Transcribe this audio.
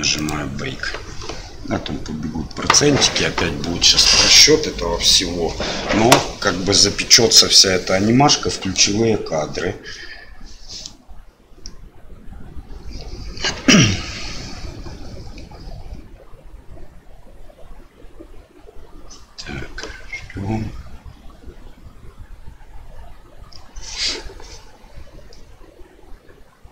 Нажимаю бейк. А там побегут процентики, опять будет сейчас просчет этого всего. Но как бы запечется вся эта анимашка в ключевые кадры. Так, ждем.